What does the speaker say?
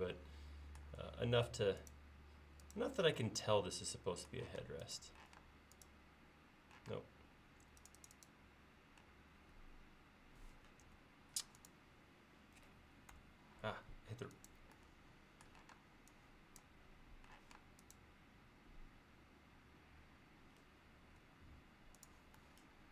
but enough that I can tell this is supposed to be a headrest. Nope. Ah, hit the...